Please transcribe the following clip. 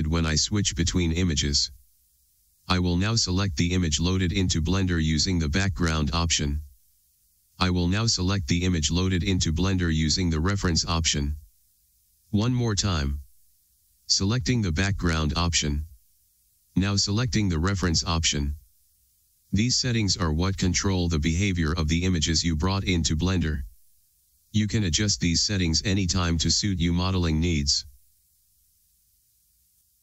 when I switch between images. I will now select the image loaded into Blender using the background option. I will now select the image loaded into Blender using the reference option. One more time. Selecting the background option. Now selecting the reference option. These settings are what control the behavior of the images you brought into Blender. You can adjust these settings anytime to suit your modeling needs.